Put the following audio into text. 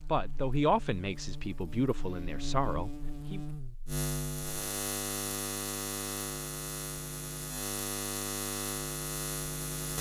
But, though he often makes his people beautiful in their sorrow, he...